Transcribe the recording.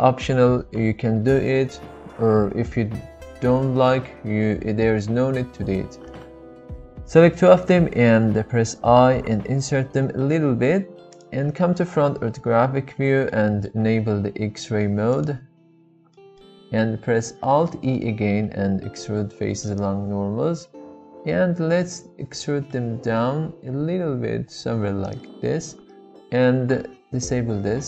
optional, you can do it, or if you don't like, there is no need to do it. Select two of them and press I and insert them a little bit, and come to front orthographic view and enable the X-ray mode, and press Alt E again and extrude faces along normals, and let's extrude them down a little bit, somewhere like this, and disable this.